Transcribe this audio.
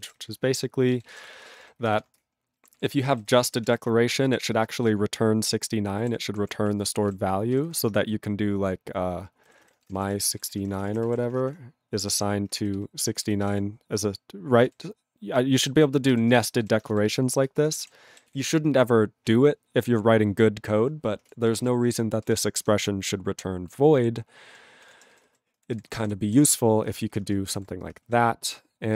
which is basically that if you have just a declaration, it should actually return 69. It should return the stored value so that you can do like my 69 or whatever is assigned to 69 as a right. You should be able to do nested declarations like this. You shouldn't ever do it if you're writing good code, but there's no reason that this expression should return void. It'd kind of be useful if you could do something like that.